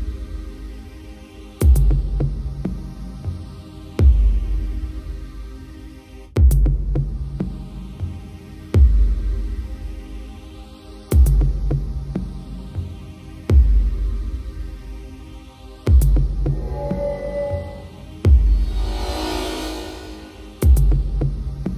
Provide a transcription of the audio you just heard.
(no speech)